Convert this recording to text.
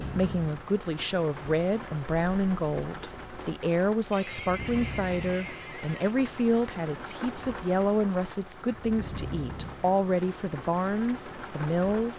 making a goodly show of red and brown and gold. The air was like sparkling cider, and every field had its heaps of yellow and russet good things to eat, all ready for the barns, the mills,